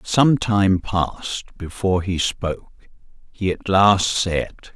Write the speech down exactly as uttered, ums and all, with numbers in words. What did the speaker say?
Some time passed before he spoke. He at last said,